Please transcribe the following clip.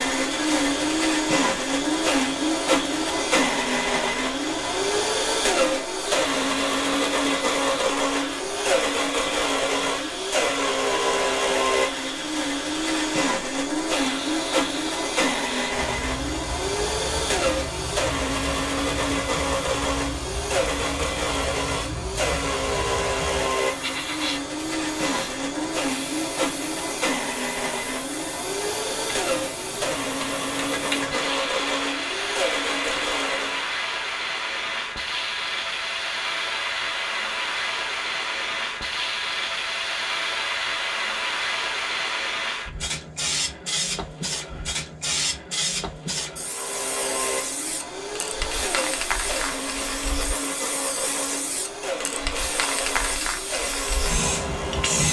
(no speech)